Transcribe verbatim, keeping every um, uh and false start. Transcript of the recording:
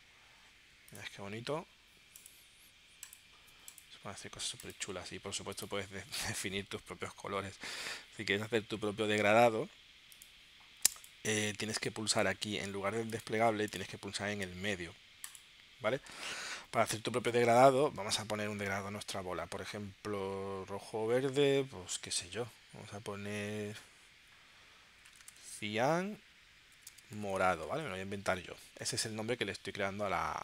Es que bonito. Se pueden hacer cosas súper chulas y por supuesto puedes de definir tus propios colores. Si quieres hacer tu propio degradado, eh, tienes que pulsar aquí, en lugar del desplegable, tienes que pulsar en el medio, ¿vale? Para hacer tu propio degradado, vamos a poner un degradado a nuestra bola. Por ejemplo, rojo o verde, pues qué sé yo. Vamos a poner cian morado, ¿vale? Me lo voy a inventar yo. Ese es el nombre que le estoy creando a la,